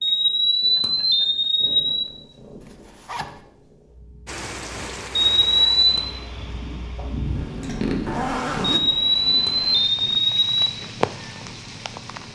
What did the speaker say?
(no speech)